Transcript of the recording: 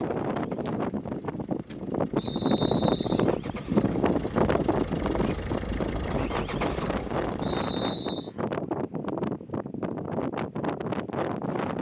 (no speech)